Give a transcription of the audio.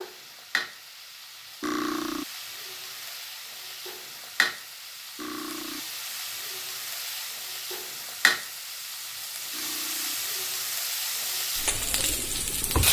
(no speech)